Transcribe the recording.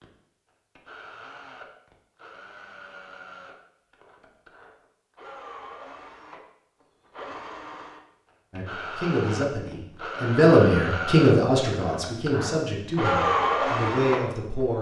King of the Zeppani, and Velimir, king of the Ostrogoths, became subject to him in the way of the poor